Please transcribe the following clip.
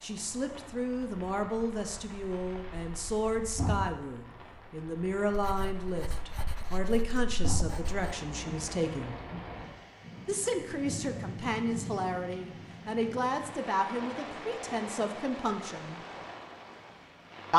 She slipped through the marble vestibule and soared skyward in the mirror-lined lift, hardly conscious of the direction she was taking. This increased her companion's hilarity, and he glanced about him with a pretense of compunction.